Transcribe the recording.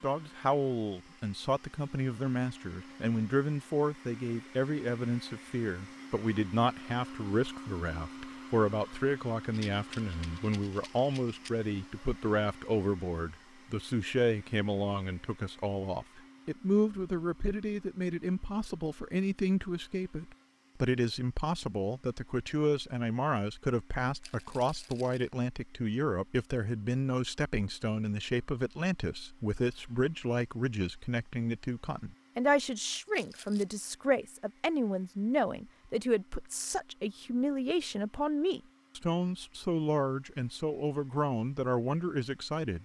Dogs howled and sought the company of their masters, and when driven forth they gave every evidence of fear. But we did not have to risk the raft, for about 3 o'clock in the afternoon, when we were almost ready to put the raft overboard, the Souchez came along and took us all off. It moved with a rapidity that made it impossible for anything to escape it. But it is impossible that the Quichuas and Aymaras could have passed across the wide Atlantic to Europe if there had been no stepping stone in the shape of Atlantis, with its bridge-like ridges connecting the two continents. And I should shrink from the disgrace of anyone's knowing that you had put such a humiliation upon me. Stones so large and so overgrown that our wonder is excited,